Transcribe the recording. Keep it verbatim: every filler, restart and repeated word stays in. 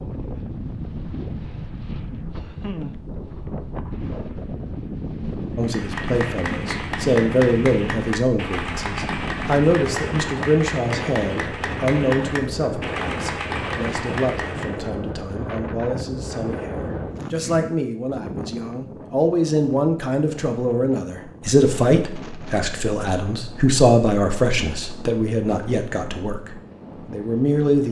Amongst his playfellows, saying very little of his own grievances. I noticed that Mister Grimshaw's hand, unknown to himself perhaps, rested lightly from time to time on Wallace's sunny hair. Just like me when I was young, always in one kind of trouble or another. Is it a fight? Asked Phil Adams, who saw by our freshness that we had not yet got to work. They were merely the